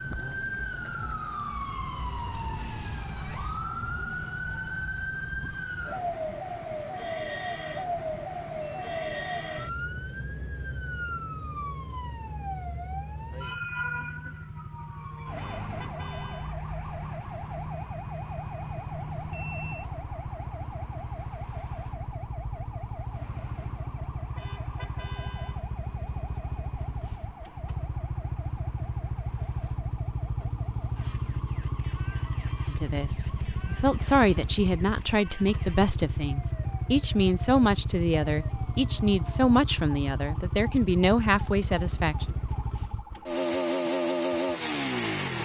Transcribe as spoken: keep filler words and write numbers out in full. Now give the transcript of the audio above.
To this, he felt sorry that she had not tried to make the best of things. Each means so much to the other, each needs so much from the other, that there can be no halfway satisfaction.